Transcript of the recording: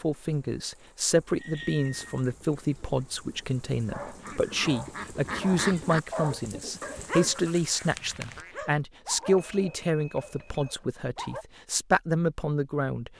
4 fingers separate the beans from the filthy pods which contain them, but she, accusing my clumsiness, hastily snatched them, and, skilfully tearing off the pods with her teeth, spat them upon the ground,